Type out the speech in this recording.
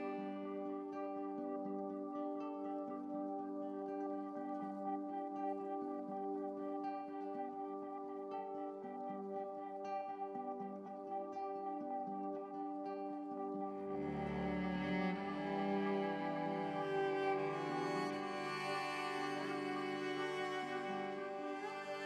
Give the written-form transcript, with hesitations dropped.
(no speech)